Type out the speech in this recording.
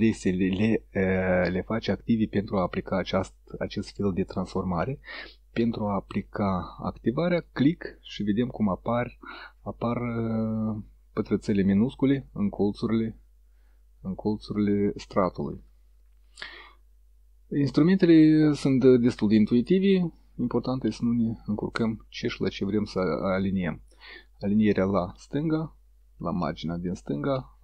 le face activi pentru a aplica acest fel de transformare. Pentru a aplica activarea, click și vedem cum apar pătrățele minuscule în colțurile stratului. Instrumentele sunt destul de intuitive, important este să nu ne încurcăm ce și la ce vrem să aliniem. Alinierea la stânga, la marginea din stânga,